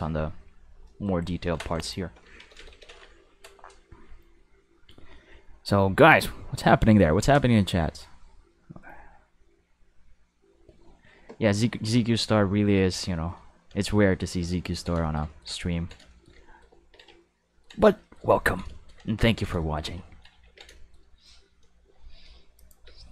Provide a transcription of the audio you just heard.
on the more detailed parts here. So guys, what's happening there? What's happening in chat? Yeah, ZQ Star really is, you know, it's rare to see ZQ Star on a stream. But welcome, and thank you for watching.